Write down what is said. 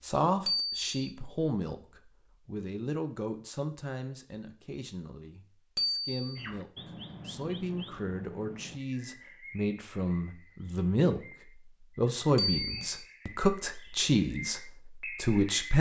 Soft sheep whole milk with a little goat sometimes and occasionally. Skim milk. Soybean curd or cheese made from the milk of soybeans. Cooked cheese to which